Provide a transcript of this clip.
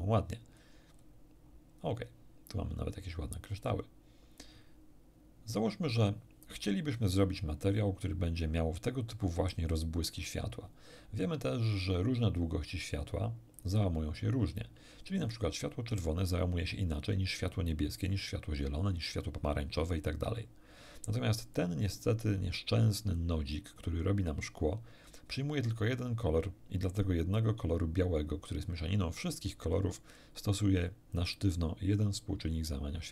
Ładnie. Ok, tu mamy nawet jakieś ładne kryształy. Załóżmy, że chcielibyśmy zrobić materiał, który będzie miał w tego typu właśnie rozbłyski światła. Wiemy też, że różne długości światła załamują się różnie. Czyli na przykład światło czerwone załamuje się inaczej niż światło niebieskie, niż światło zielone, niż światło pomarańczowe i tak dalej. Natomiast ten niestety nieszczęsny nodzik, który robi nam szkło, przyjmuje tylko jeden kolor i dla tego jednego koloru białego, który jest mieszaniną wszystkich kolorów, stosuje na sztywno jeden współczynnik załamania światła.